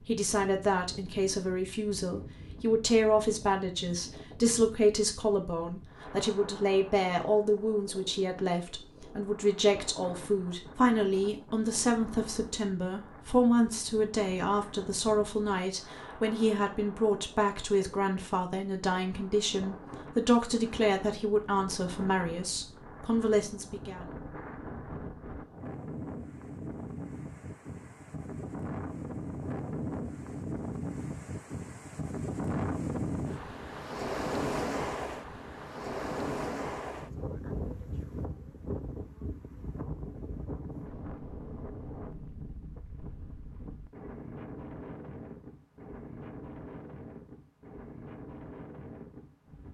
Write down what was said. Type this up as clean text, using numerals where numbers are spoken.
He decided that, in case of a refusal, he would tear off his bandages, dislocate his collarbone, that he would lay bare all the wounds which he had left, and would reject all food. Finally, on the 7th of September, 4 months to a day after the sorrowful night when he had been brought back to his grandfather in a dying condition, the doctor declared that he would answer for Marius. Convalescence began.